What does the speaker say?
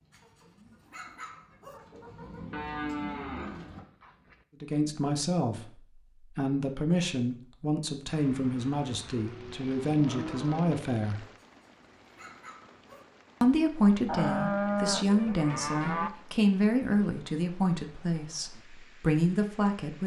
Against myself, and the permission once obtained from His Majesty to revenge it is my affair. On the appointed day, this young damsel came very early to the appointed place, bringing the flacket with